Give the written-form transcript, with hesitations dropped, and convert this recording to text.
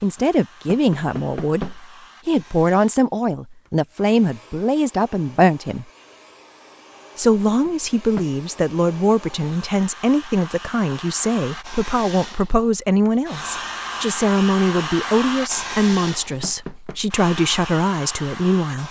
Instead of giving her more wood, he had poured on some oil, and the flame had blazed up and burnt him. So long as he believes that Lord Warburton intends anything of the kind you say, Papa won't propose anyone else. Such a ceremony would be odious and monstrous. She tried to shut her eyes to it meanwhile.